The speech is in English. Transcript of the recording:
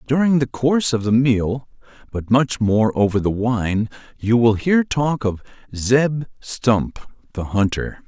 during the course of the meal, but much more over the wine, you will hear talk of Zeb Stump, the hunter.